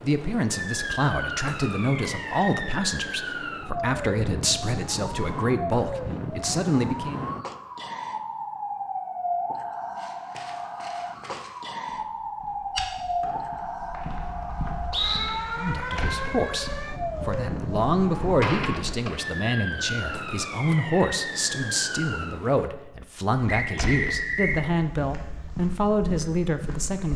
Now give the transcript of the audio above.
The appearance of this cloud attracted the notice of all the passengers, for after it had spread itself to a great bulk, it suddenly became... conduct of his horse, for that long before he could distinguish the man in the chair, his own horse stood still in the road and flung back his ears. Did the handbill, and followed his leader for the second